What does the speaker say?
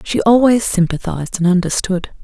She always sympathized and understood.